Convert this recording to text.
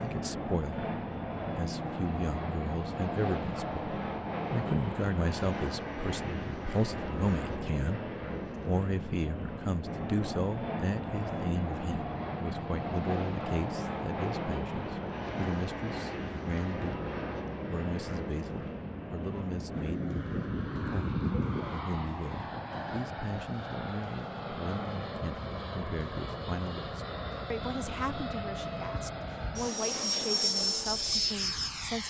I could spoil her, as few young girls have ever been spoiled. But I couldn't regard myself as personally repulsive to no man can, or if he ever comes to do so, that is the end of him. It was quite literally the case that his passions for the mistress of the Grand Duke or Mrs. Basil or little Miss Maiden, or Collins, or whom you will, these passions were merely a preliminary tender compared to his final love scene. "What has happened to her?" she asked, more white and shaken than the self-proclaimed sensitive